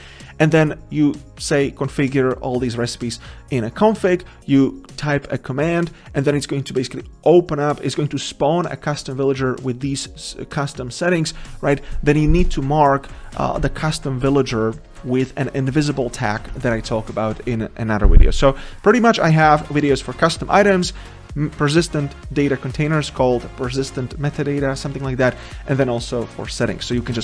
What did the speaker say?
And then you say configure all these recipes in a config, you type a command, and then it's going to basically open up, it's going to spawn a custom villager with these custom settings, right? Then you need to mark the custom villager with an invisible tag that I talk about in another video. So pretty much I have videos for custom items, persistent data containers called persistent metadata, something like that, and then also for settings. So you can just